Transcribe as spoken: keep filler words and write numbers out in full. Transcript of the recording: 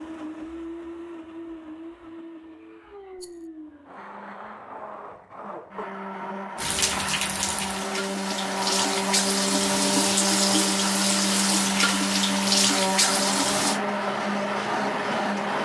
(no speech)